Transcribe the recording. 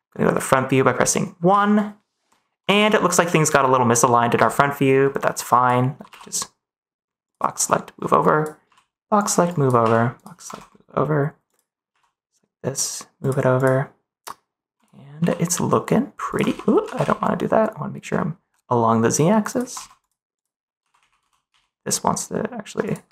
Go to the front view by pressing 1. And it looks like things got a little misaligned in our front view, but that's fine. I can just box select, move over, box select, move over, box select, move over. This, move it over. And it's looking pretty. Ooh, I don't want to do that. I want to make sure I'm along the Z-axis. This wants to actually